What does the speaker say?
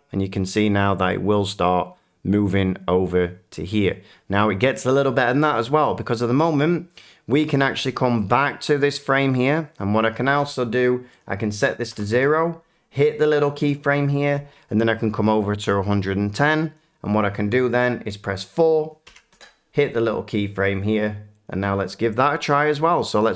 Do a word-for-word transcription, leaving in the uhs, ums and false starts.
And you can see now that it will start moving over to here. Now it gets a little better than that as well, because at the moment we can actually come back to this frame here. And what I can also do, I can set this to zero, hit the little keyframe here, and then I can come over to one hundred ten. And what I can do then is press four, hit the little keyframe here, and now let's give that a try as well. So let's